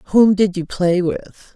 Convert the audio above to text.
Whom did you play with?